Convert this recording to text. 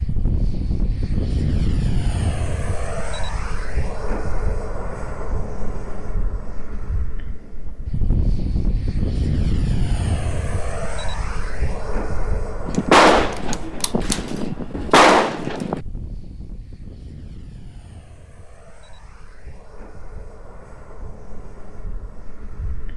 (no speech)